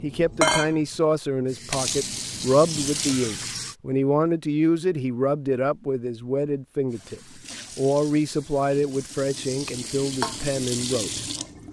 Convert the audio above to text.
He kept a tiny saucer in his pocket, rubbed with the ink. When he wanted to use it, he rubbed it up with his wetted fingertip, or resupplied it with fresh ink and filled his pen and wrote.